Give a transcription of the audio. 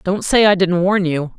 Don't say I didn't warn you.